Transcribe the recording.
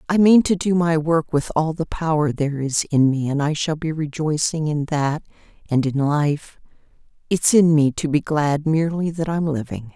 I mean to do my work with all the power there is in me, and I shall be rejoicing in that and in life. It's in me to be glad merely that I'm living.